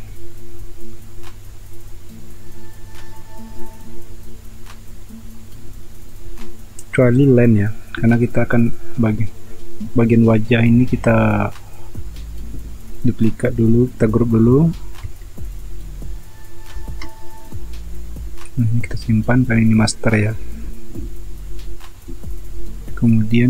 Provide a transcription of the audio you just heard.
kecuali line ya, karena kita akan bagian wajah ini kita duplikat dulu, kita grup dulu. Ini kita simpan karena ini master ya. Kemudian